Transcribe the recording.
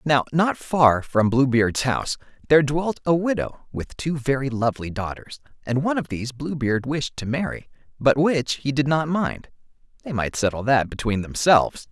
Now, not far from Bluebeard's house, there dwelt a widow with 2 very lovely daughters, and one of these Bluebeard wished to marry, but which he did not mind. They might settle that between themselves.